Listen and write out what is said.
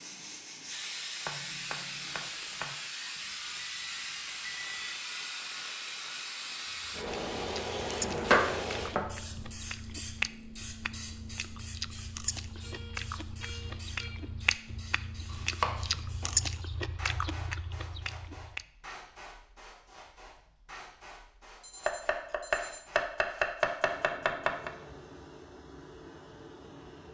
(no speech)